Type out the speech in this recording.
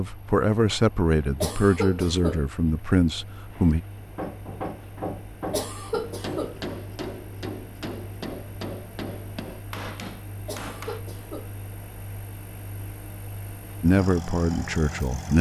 forever separated the perjured deserter from the prince whom he... Never pardon Churchill.